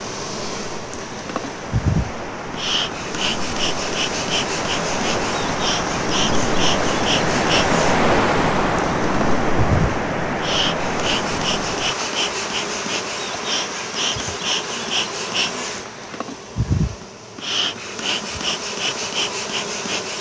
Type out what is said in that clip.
(no speech)